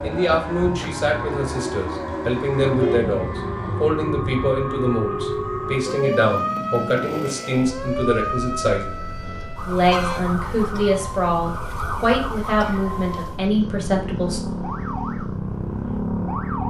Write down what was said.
In the afternoon, she sat with her sisters, helping them with their dogs, folding the paper into the molds, pasting it down, or cutting the skins into the requisite size. Legs uncouthly asprawl, quite without movement of any perceptible sort.